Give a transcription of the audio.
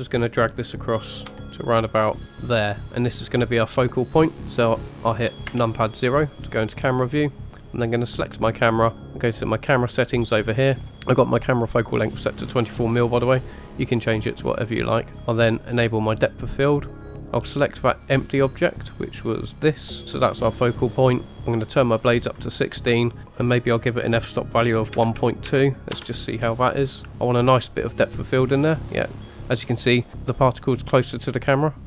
Just going to drag this across to around about there, and this is going to be our focal point. So I'll hit numpad 0 to go into camera view. I'm then going to select my camera and go to my camera settings over here. I've got my camera focal length set to 24mm, by the way. You can change it to whatever you like. I'll then enable my depth of field. I'll select that empty object, which was this, so that's our focal point. I'm going to turn my blades up to 16, and maybe I'll give it an f-stop value of 1.2. Let's just see how that is. I want a nice bit of depth of field in there. Yeah, as you can see, the particle's closer to the camera.